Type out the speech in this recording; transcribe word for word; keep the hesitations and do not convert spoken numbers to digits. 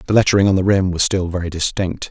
The lettering on the rim was still very distinct.